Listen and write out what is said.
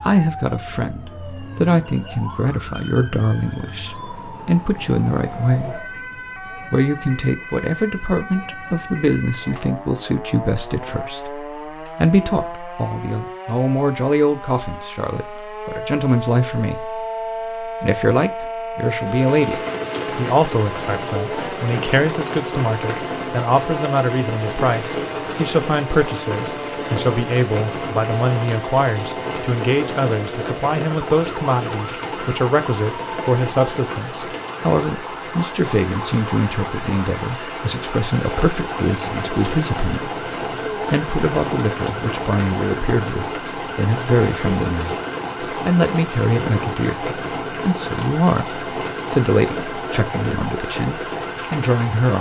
I have got a friend that I think can gratify your darling wish and put you in the right way, where you can take whatever department of the business you think will suit you best at first, and be taught all the other. No more jolly old coffins, Charlotte, but a gentleman's life for me. And if you're like, there shall be a lady. He also expects that, when he carries his goods to market, and offers them at a reasonable price, he shall find purchasers, and shall be able, by the money he acquires, to engage others to supply him with those commodities which are requisite for his subsistence. However, Mr. Fagin seemed to interpret the endeavor as expressing a perfect coincidence with his opinion, and put about the liquor which Barney reappeared with in a very friendly manner, and let me carry it like a deer. And so you are, said the lady, chucking him under the chin, and drawing her